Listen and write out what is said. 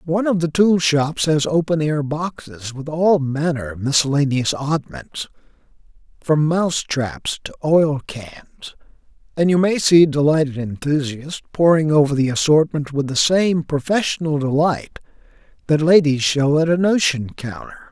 One of the tool shops has open-air boxes with all manner of miscellaneous oddments, from mouse traps to oil cans, and you may see delighted enthusiasts poring over the assortment with the same professional delight that ladies show at an ocean counter.